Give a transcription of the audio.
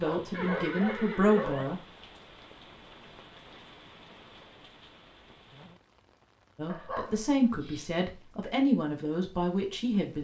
belt had been given for Broborough. But the same could be said of any one of those by which he had been